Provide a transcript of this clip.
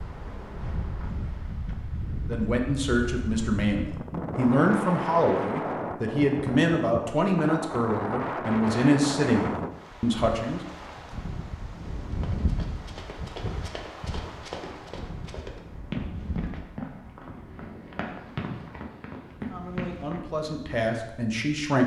then went in search of Mr. Manley. He learned from Holloway that he had come in about 20 minutes earlier and was in his sitting room. Hutchings. Commonly unpleasant task, and she shrank